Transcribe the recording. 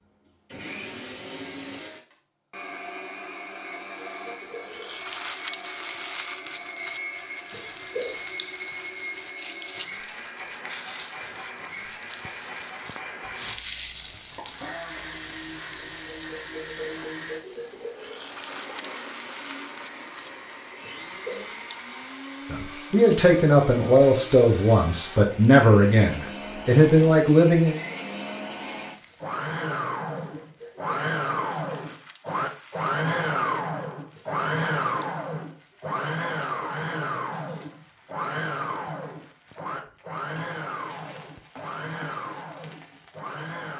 He had taken up an oil stove once, but never again. It had been like living in...